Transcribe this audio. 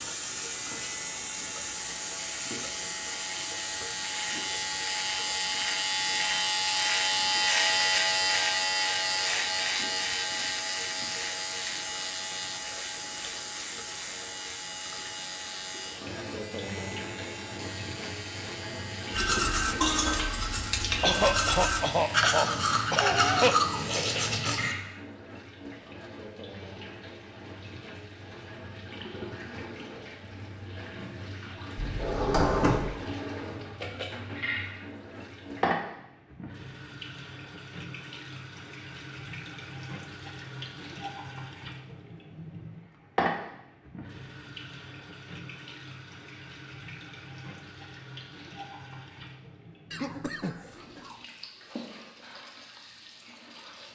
(no speech)